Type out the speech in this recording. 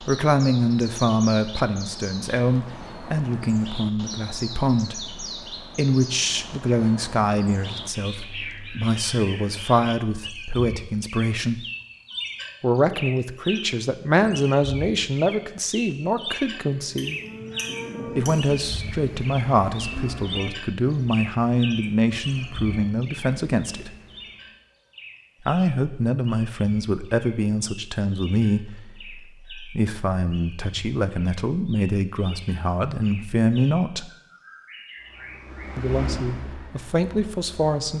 We're climbing under Farmer Puddingstone's elm and looking upon the glassy pond, in which the glowing sky mirrored itself. My soul was fired with poetic inspiration. We're reckoning with creatures that man's imagination never conceived nor could conceive. It went as straight to my heart as a pistol bullet could do, my high indignation proving no defense against it. I hope none of my friends will ever be on such terms with me. If I am touchy like a nettle, may they grasp me hard and fear me not. The glassy, a faintly phosphorescent